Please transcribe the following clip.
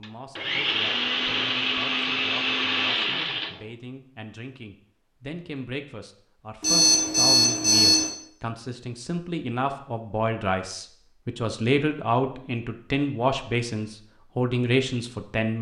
most appropriate bathing and drinking. Then came breakfast, our first cow milk meal, consisting simply enough of boiled rice, which was ladled out into tin wash basins holding rations for 10 minutes.